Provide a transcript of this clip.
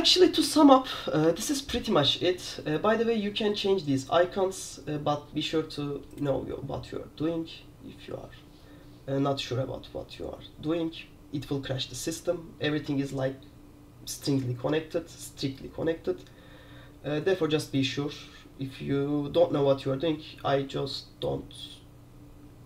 Actually, to sum up, this is pretty much it. By the way, you can change these icons, but be sure to know what you are doing. If you are not sure about what you are doing, it will crash the system. Everything is like strictly connected. Therefore, just be sure. If you don't know what you are doing, I just don't